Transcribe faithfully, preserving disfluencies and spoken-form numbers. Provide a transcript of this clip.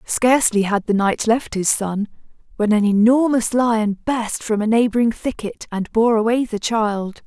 Scarcely had the knight left his son, when an enormous lion burst from a neighbouring thicket and bore away the child.